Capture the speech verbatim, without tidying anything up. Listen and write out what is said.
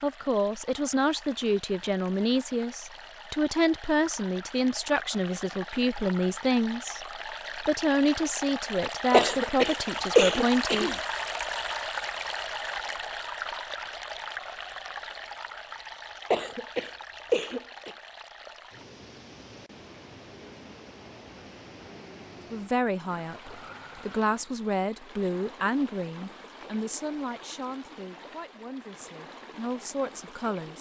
Of course, it was not the duty of General Menesius to attend personally to the instruction of his little pupil in these things, but only to see to it that the proper teachers were appointed. Very high up, the glass was red, blue, and green, and the sunlight shone through quite wondrously in all sorts of colours.